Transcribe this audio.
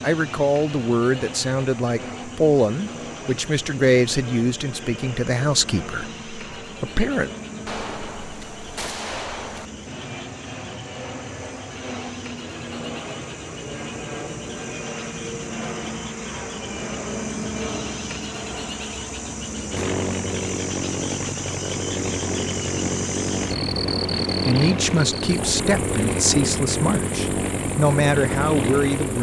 I recalled the word that sounded like Polen, which Mr. Graves had used in speaking to the housekeeper. A parrot. And each must keep step in its ceaseless march, no matter how weary the